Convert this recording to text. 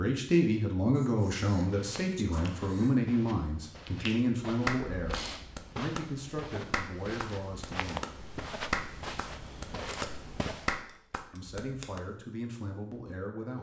H. Davy had long ago shown that a safety lamp for illuminating mines containing inflammable air might be constructed of wire gauze lamp. I'm setting fire to the inflammable air without.